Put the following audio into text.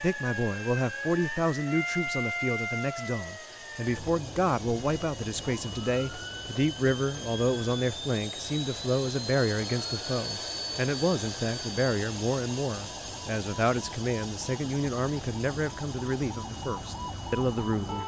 Dick, my boy, will have 40,000 new troops on the field at the next dawn, and before God will wipe out the disgrace of today." The deep river, although it was on their flank, seemed to flow as a barrier against the foe, and it was, in fact, a barrier more and more, as without its command the Second Union army could never have come to the relief of the First. Battle of the Roon.